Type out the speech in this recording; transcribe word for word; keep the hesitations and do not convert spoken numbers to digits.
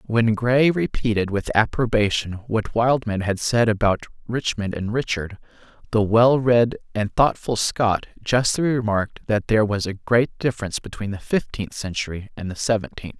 When Gray repeated with approbation what Wildman had said about Richmond and Richard, the well-read and thoughtful Scott justly remarked that there was a great difference between the fifteenth century and the seventeenth.